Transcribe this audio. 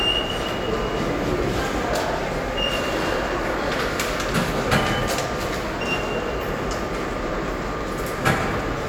(no speech)